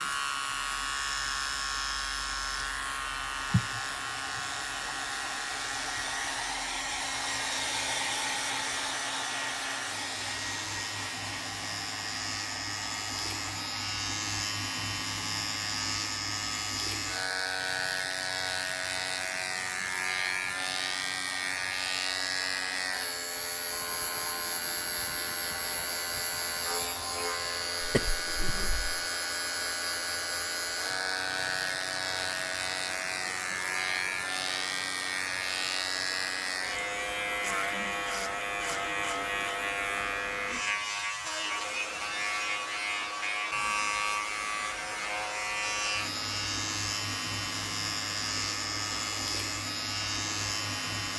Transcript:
(no speech)